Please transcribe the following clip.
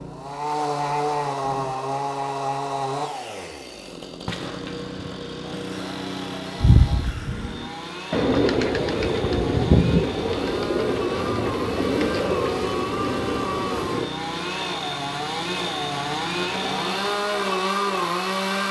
(no speech)